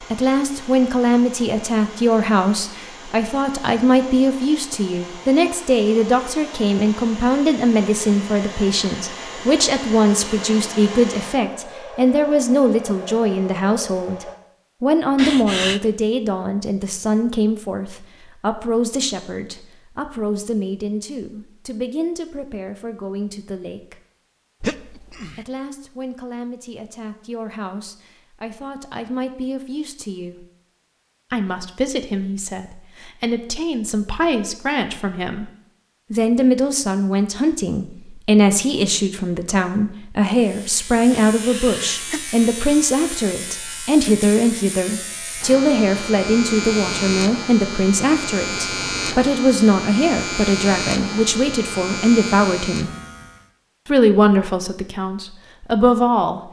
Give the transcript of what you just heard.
At last, when calamity attacked your house, I thought I might be of use to you." The next day, the doctor came and compounded a medicine for the patient, which at once produced a good effect, and there was no little joy in the household. When on the morrow the day dawned and the sun came forth, up rose the shepherd, up rose the maiden too, to begin to prepare for going to the lake. At last, when calamity attacked your house, I thought I might be of use to you. "I must visit him," he said, "and obtain some pious grant from him." Then the middle son went hunting, and as he issued from the town, a hare sprang out of a bush, and the prince after it, and hither, till the hare fled into the watermill, and the prince after it. But it was not a hare, but a dragon, which waited for and devoured him. "Really wonderful," said the count. "Above all,